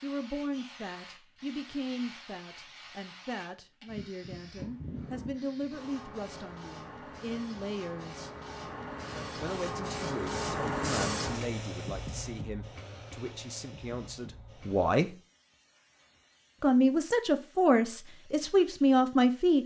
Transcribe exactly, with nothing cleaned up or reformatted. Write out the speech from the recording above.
You were born fat, you became fat, and fat, my dear Danton, has been deliberately thrust on you, in layers. When I went into the room, I told the man some lady would like to see him, to which he simply answered, "Why?" On me with such a force, it sweeps me off my feet,